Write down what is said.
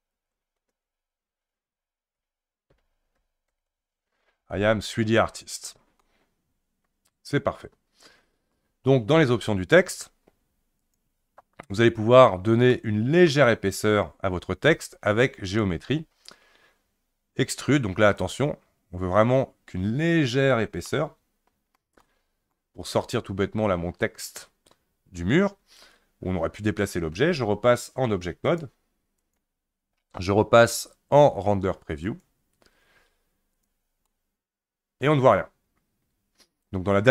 I am 3D artist. C'est parfait. Donc, dans les options du texte, vous allez pouvoir donner une légère épaisseur à votre texte avec géométrie. Extrude, donc là, attention, on veut vraiment qu'une légère épaisseur pour sortir tout bêtement là mon texte du mur, où on aurait pu déplacer l'objet. Je repasse en Object Mode. Je repasse en Render Preview. Et on ne voit rien. Donc dans la